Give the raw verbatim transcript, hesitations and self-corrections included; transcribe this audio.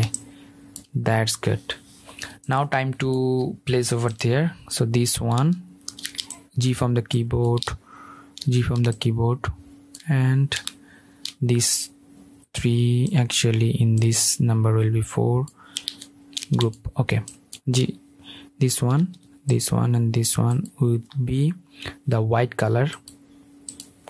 That's good. Now time to place over there. So this one, G from the keyboard, G from the keyboard, and these three actually in this number will be four group. Okay, G, this one, this one, and this one would be the white color.